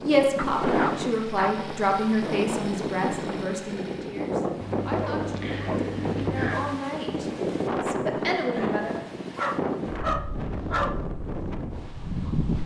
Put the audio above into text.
"Yes, Papa," she replied, dropping her face on his breast and bursting into tears. "I thought you had to be there all night." "It's the end of it, Mother."